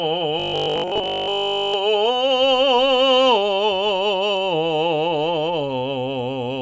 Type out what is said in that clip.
(no speech)